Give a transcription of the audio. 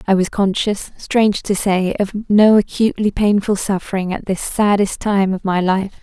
I was conscious, strange to say, of no acutely painful suffering at this saddest time of my life.